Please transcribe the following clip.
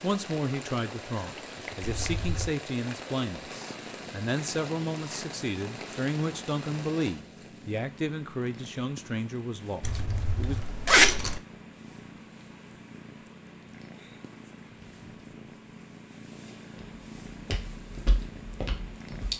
Once more he tried the throng, as if seeking safety in its blindness, and then several moments succeeded, during which Duncan believed the active and courageous young stranger was lost.